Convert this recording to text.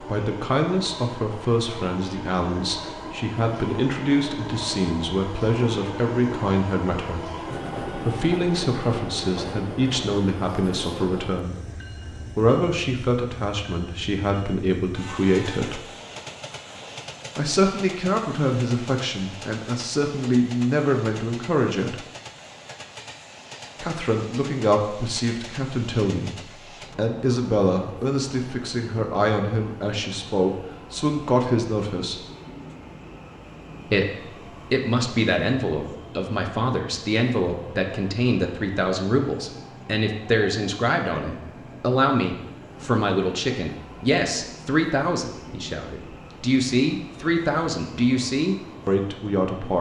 By the kindness of her first friends, the Allens, she had been introduced into scenes where pleasures of every kind had met her. Her feelings, her preferences had each known the happiness of a return. Wherever she felt attachment, she had been able to create it. I certainly cannot return his affection, and I certainly never meant to encourage it. Catherine, looking up, perceived Captain Tilney, and Isabella, earnestly fixing her eye on him as she spoke, soon got his notice. It must be that envelope of my father's, the envelope that contained the 3,000 rubles. And if there's inscribed on it, allow me, for my little chicken. Yes, 3,000, he shouted. Do you see? 3,000, do you see? Great, we are to part.